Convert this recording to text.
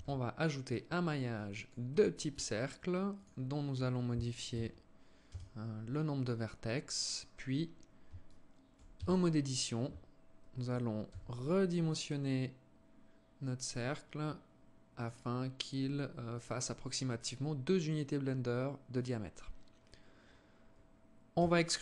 on va ajouter un maillage de type cercle dont nous allons modifier le nombre de vertex, puis en mode édition, nous allons redimensionner notre cercle afin qu'il fasse approximativement 2 unités Blender de diamètre. On va exclure